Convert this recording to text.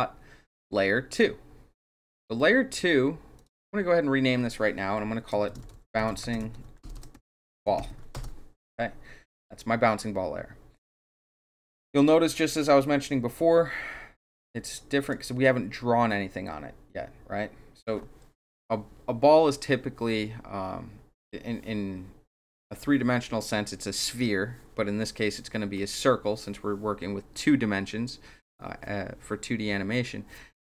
layer 2. So layer 2, I'm going to go ahead and rename this right now, and I'm going to call it bouncing ball. Okay, that's my bouncing ball layer. You'll notice, just as I was mentioning before, it's different because we haven't drawn anything on it yet, right? So a ball is typically, in a three-dimensional sense, it's a sphere, but in this case, it's going to be a circle since we're working with 2 dimensions for 2D animation.